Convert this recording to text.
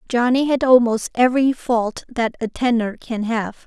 Johnny had almost every fault that a tenor can have.